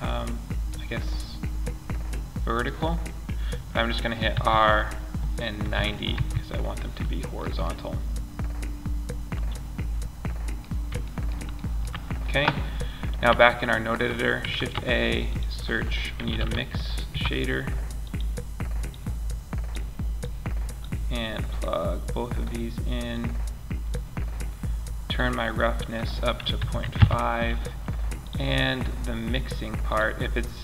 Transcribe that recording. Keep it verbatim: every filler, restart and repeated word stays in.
um, I guess, vertical. But I'm just going to hit R and ninety because I want them to be horizontal. Okay, now back in our node editor, Shift A, search, we need a mix shader, and plug both of these in. Turn my roughness up to zero point five, and the mixing part, if it's